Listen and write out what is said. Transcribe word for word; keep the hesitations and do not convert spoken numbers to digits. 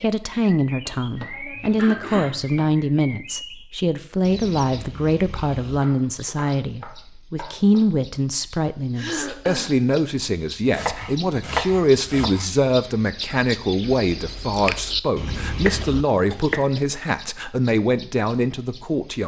She had a tang in her tongue, and in the course of ninety minutes she had flayed alive the greater part of London society, with keen wit and sprightliness. Scarcely noticing as yet in what a curiously reserved and mechanical way Defarge spoke, Mister Lorry put on his hat, and they went down into the courtyard.